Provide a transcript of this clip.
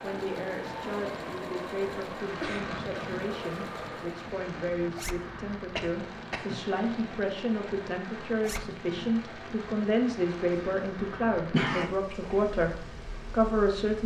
When they are charged with the vapor protein saturation, which point varies with temperature, the slight depression of the temperature is sufficient to condense this vapor into cloud or drops of water, cover a certain